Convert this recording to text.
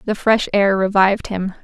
The fresh air revived him.